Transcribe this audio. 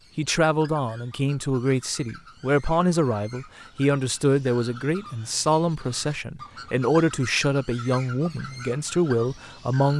He travelled on and came to a great city, where upon his arrival he understood there was a great and solemn procession in order to shut up a young woman against her will among